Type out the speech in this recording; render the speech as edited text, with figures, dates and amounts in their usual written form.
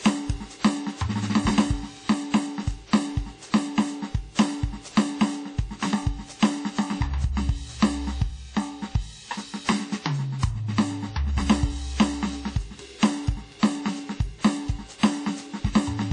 (no speech)